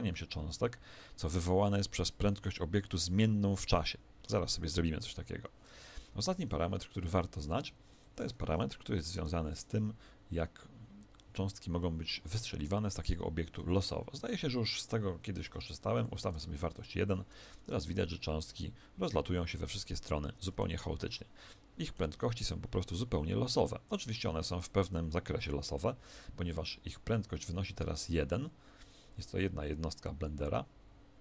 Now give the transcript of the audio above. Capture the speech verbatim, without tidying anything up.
się cząstek, co wywołane jest przez prędkość obiektu zmienną w czasie. Zaraz sobie zrobimy coś takiego. Ostatni parametr, który warto znać, to jest parametr, który jest związany z tym, jak cząstki mogą być wystrzeliwane z takiego obiektu losowo. Zdaje się, że już z tego kiedyś korzystałem, ustawmy sobie wartość jeden. Teraz widać, że cząstki rozlatują się we wszystkie strony zupełnie chaotycznie. Ich prędkości są po prostu zupełnie losowe. Oczywiście one są w pewnym zakresie losowe, ponieważ ich prędkość wynosi teraz jeden. Jest to jedna jednostka blendera.